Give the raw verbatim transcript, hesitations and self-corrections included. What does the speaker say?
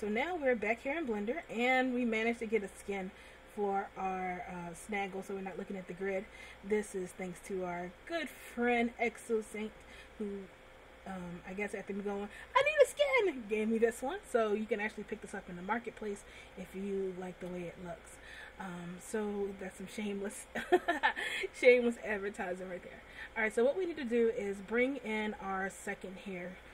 So now we're back here in Blender, and we managed to get a skin for our uh, Snaggle, so we're not looking at the grid. This is thanks to our good friend Exosaint, who um, I guess after me going, I need a skin, gave me this one. So you can actually pick this up in the marketplace if you like the way it looks. Um, so that's some shameless, shameless advertising right there. All right, so what we need to do is bring in our second hair